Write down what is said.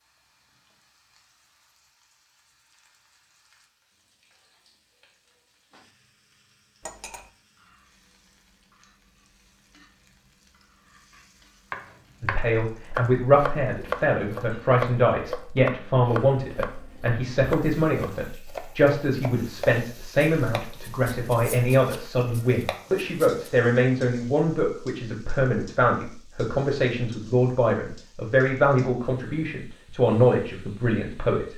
Pale, and with rough hair that fell over her frightened eyes, yet Farmer wanted her, and he settled his money on her, just as he would have spent the same amount to gratify any other sudden whim. But she wrote there remains only one book which is of permanent value, her Conversations with Lord Byron, a very valuable contribution to our knowledge of the brilliant poet.